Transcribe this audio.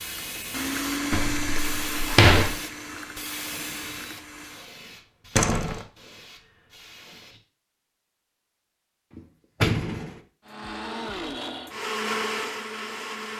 (no speech)